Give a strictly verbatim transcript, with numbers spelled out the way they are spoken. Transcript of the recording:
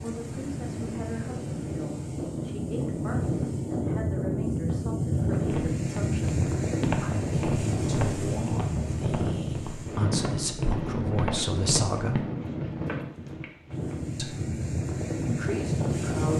Well, the princess would have her husband killed. She ate barley and had the remainder salted for later consumption. Answered the sepulchral voice of the saga. Increased the crowd